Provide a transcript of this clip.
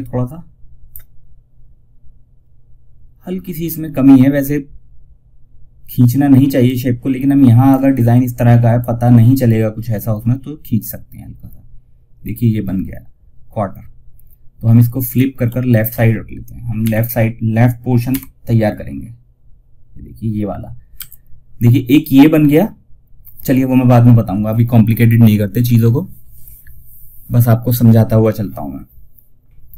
थोड़ा सा हल्की सी इसमें कमी है। वैसे खींचना नहीं चाहिए शेप को, लेकिन हम यहाँ अगर डिजाइन इस तरह का है, पता नहीं चलेगा कुछ ऐसा उसमें, तो खींच सकते हैं हल्का सा। देखिए ये बन गया क्वार्टर। तो हम इसको फ्लिप कर लेफ्ट साइड रख लेते हैं। हम लेफ्ट पोर्शन तैयार करेंगे। देखिए ये वाला, देखिए एक ये बन गया। चलिए वो मैं बाद में बताऊंगा, अभी कॉम्प्लिकेटेड नहीं करते चीज़ों को, बस आपको समझाता हुआ चलता हूँ मैं।